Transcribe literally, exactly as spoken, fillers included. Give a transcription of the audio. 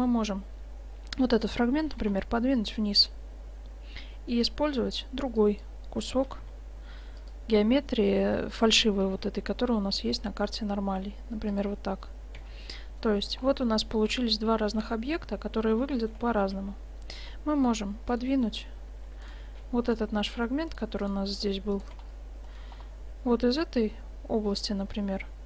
мы можем вот этот фрагмент, например, подвинуть вниз и использовать другой кусок геометрии фальшивой вот этой, которая у нас есть на карте нормалей. Например, вот так. То есть вот у нас получились два разных объекта, которые выглядят по-разному. Мы можем подвинуть вот этот наш фрагмент, который у нас здесь был, вот из этой области, например,